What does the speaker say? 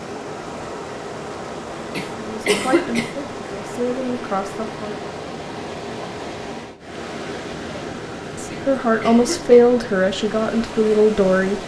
It's quite sailing across the heart. Her heart almost failed her as she got into the little dory.